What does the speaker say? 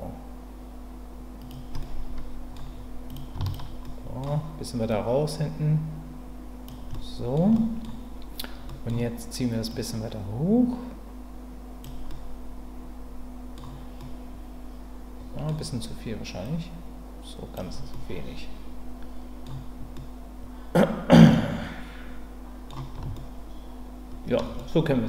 So, bisschen weiter raus hinten. So. Und jetzt ziehen wir das bisschen weiter hoch. Ja, ein bisschen zu viel wahrscheinlich. So ganz wenig. Ja, so können wir